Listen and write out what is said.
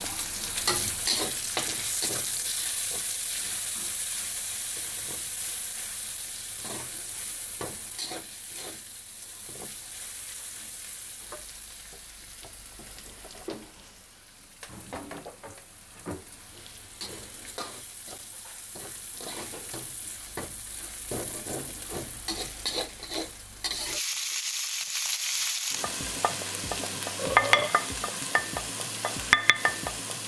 (no speech)